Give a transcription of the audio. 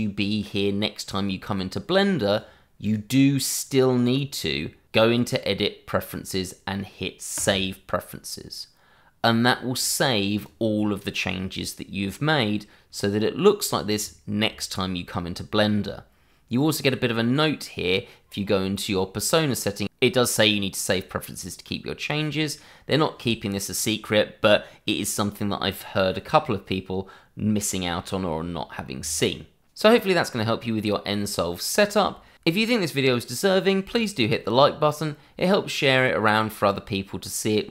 be here next time you come into Blender, you do still need to go into Edit Preferences and hit Save Preferences. And that will save all of the changes that you've made so that it looks like this next time you come into Blender. You also get a bit of a note here. If you go into your persona setting, it does say you need to save preferences to keep your changes. They're not keeping this a secret, but it is something that I've heard a couple of people missing out on or not having seen. So hopefully that's going to help you with your NSolve setup. If you think this video is deserving, please do hit the like button. It helps share it around for other people to see it.